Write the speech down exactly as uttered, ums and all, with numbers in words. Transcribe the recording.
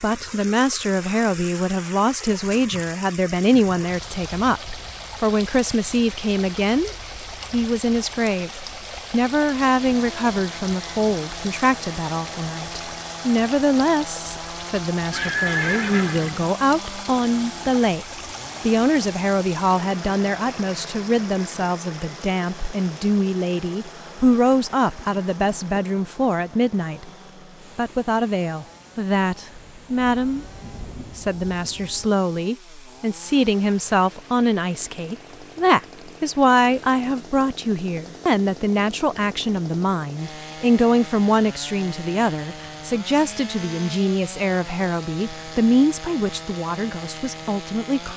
But the master of Harrowby would have lost his wager had there been anyone there to take him up, for when Christmas Eve came again, he was in his grave, never having recovered from the cold contracted that awful night. "Nevertheless," said the master firmly, "we will go out on the lake." The owners of Harrowby Hall had done their utmost to rid themselves of the damp and dewy lady who rose up out of the best bedroom floor at midnight, but without avail. "That, madam," said the master slowly, and seating himself on an ice cake, "that is why I have brought you here." And that the natural action of the mind, in going from one extreme to the other, suggested to the ingenious heir of Harrowby the means by which the water ghost was ultimately